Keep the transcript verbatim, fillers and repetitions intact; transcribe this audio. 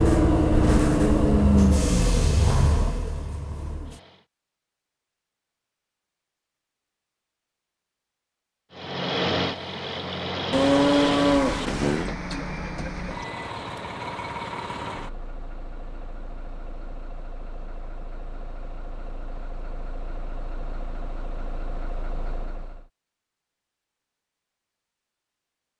(no speech)